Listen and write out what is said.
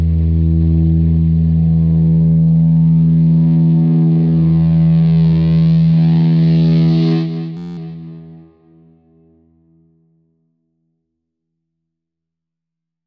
(no speech)